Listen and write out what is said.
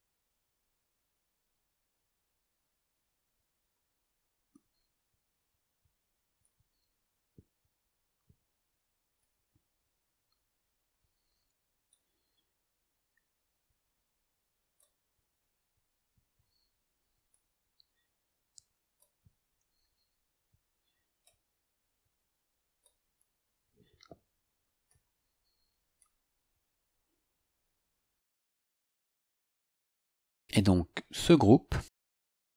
Et donc ce groupe